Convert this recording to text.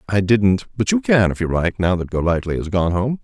I didn't, but you can if you like, now that Golightly has gone home.